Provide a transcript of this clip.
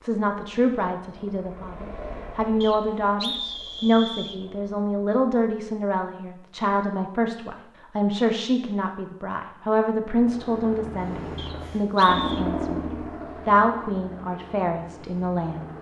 'Tis not the true bride, said he to the father. Have you no other daughters? No, said he, there is only a little dirty Cinderella here, the child of my first wife. I am sure she cannot be the bride. However, the prince told him to send her, and the glass answered, Thou, queen, art fairest in the land.